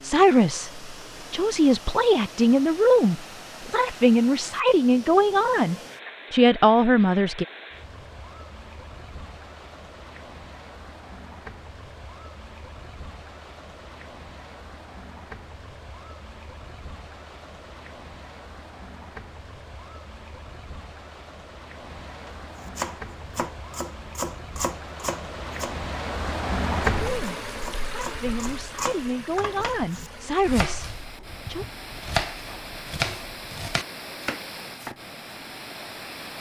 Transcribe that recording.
Cyrus! Josie is play-acting in the room, laughing and reciting and going on. She had all her mother's gifts. And reciting and going on. Cyrus!